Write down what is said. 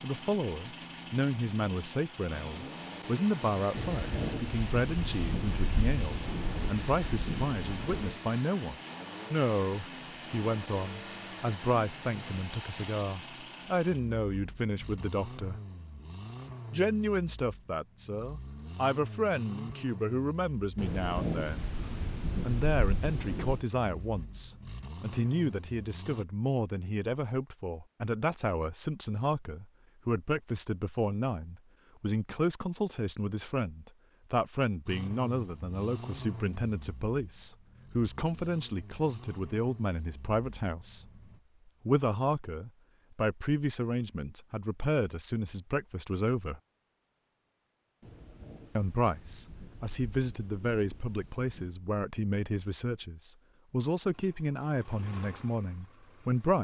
The follower, knowing his man was safe for an hour, was in the bar outside, eating bread and cheese and drinking ale, and Bryce's surprise was witnessed by no one. "No," he went on, as Bryce thanked him and took a cigar, "I didn't know you'd finished with the doctor." "Genuine stuff that, sir. I've a friend in Cuba who remembers me now and then." And there an entry caught his eye at once, and he knew that he had discovered more than he had ever hoped for. And at that hour Simpson Harker, who had breakfasted before 9, was in close consultation with his friend, that friend being none other than the local superintendent of police, who was confidentially closeted with the old man in his private house, whither Harker, by previous arrangement, had repaired as soon as his breakfast was over. And Bryce, as he visited the various public places whereat he made his researches, was also keeping an eye upon him next morning, when Bryce